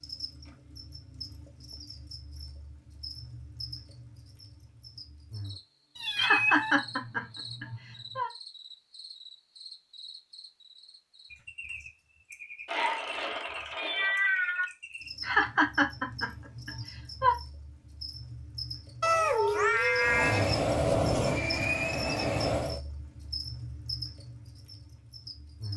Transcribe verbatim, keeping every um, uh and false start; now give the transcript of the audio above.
(no speech)